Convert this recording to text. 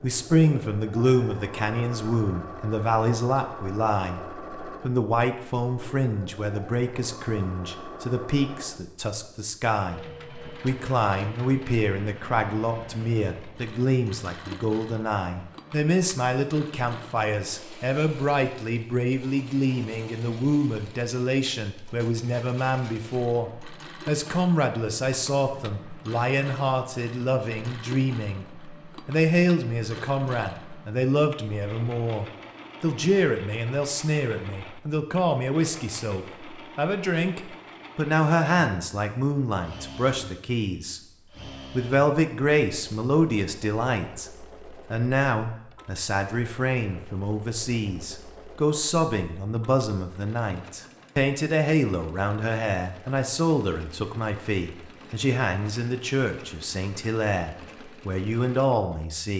We spring from the gloom of the canyon's womb, in the valley's lap we lie, from the white foam fringe where the breakers cringe to the peaks that tusk the sky. We climb and we peer in the crag-locked mere that gleams like a golden eye. They miss my little campfires, ever brightly, bravely gleaming in the womb of desolation where was never man before. As comradeless I sought them, lion-hearted, loving, dreaming, and they hailed me as a comrade, and they loved me evermore. They'll jeer at me and they'll sneer at me, and they'll call me a whiskey soap. Have a drink? But now her hands like moonlight brush the keys with velvet grace, melodious delight. And now a sad refrain from overseas goes sobbing on the bosom of the night. Painted a halo round her hair, and I sold her and took my fee, and she hangs in the church of Saint Hilaire, where you and all may see.